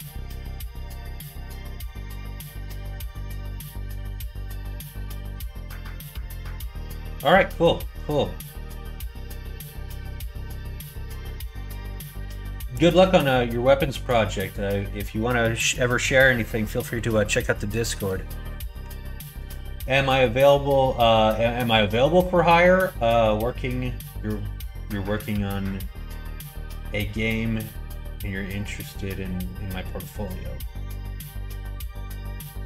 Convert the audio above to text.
All right, cool. Good luck on your weapons project. If you want to ever share anything, feel free to check out the Discord. Am I available? Am I available for hire? You're working on a game, and you're interested in my portfolio.